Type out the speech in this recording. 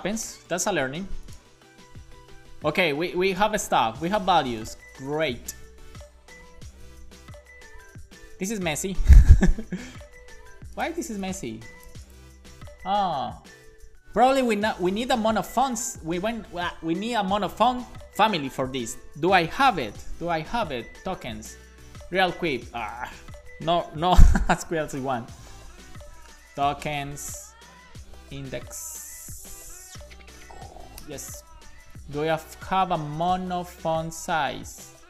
happens. That's a learning. Okay, we have stuff. We have values. Great. This is messy. Why this is messy? Oh, probably we need a monophone. We need a monophone family for this. Do I have it? Do I have it? Tokens. Real quick. No, SQL1. Tokens. Index. Yes. Do I have a monophone size?